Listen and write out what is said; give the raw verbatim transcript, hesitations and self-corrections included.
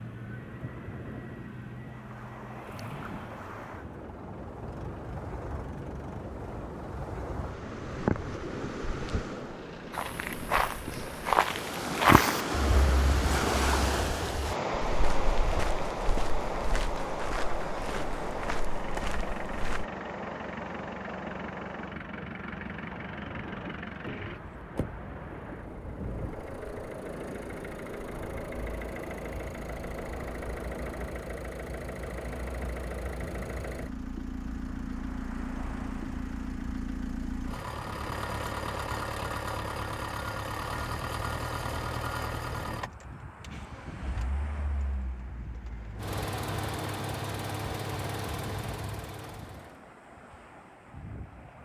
(no speech)